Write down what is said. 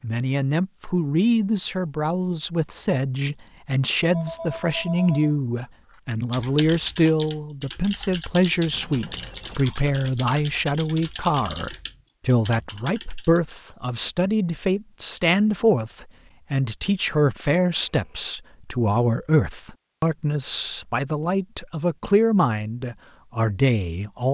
Many a nymph who wreathes her brows with sedge, And sheds the freshening dew, And lovelier still, the pensive pleasures sweet, Prepare thy shadowy car, Till that ripe birth of studied fate stand forth, And teach her fair steps to our earth. Darkness by the light of a clear mind, our day all